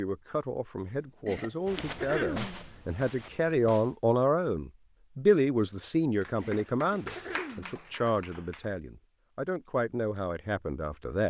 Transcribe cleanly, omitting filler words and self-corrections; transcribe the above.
We were cut off from headquarters altogether and had to carry on our own. Billy was the senior company commander and took charge of the battalion. I don't quite know how it happened after that.